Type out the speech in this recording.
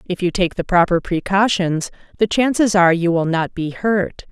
If you take the proper precautions, the chances are you will not be hurt.